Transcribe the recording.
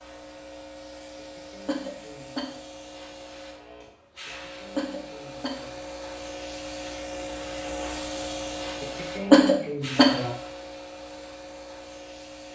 (no speech)